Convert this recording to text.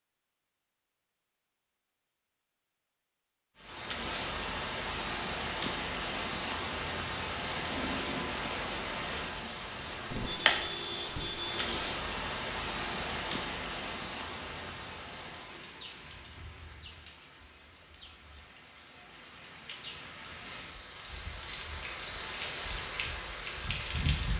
(no speech)